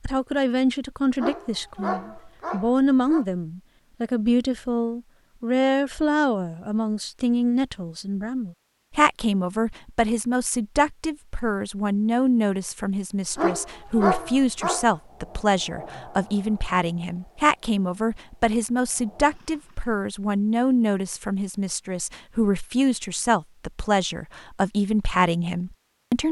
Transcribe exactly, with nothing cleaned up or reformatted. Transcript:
How could I venture to contradict this queen, born among them, like a beautiful, rare flower among stinging nettles and brambles? Cat came over, but his most seductive purrs won no notice from his mistress, who refused herself the pleasure of even patting him. Cat came over, but his most seductive purrs won no notice from his mistress, who refused herself the pleasure of even patting him.